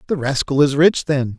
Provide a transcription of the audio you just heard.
The rascal is rich, then.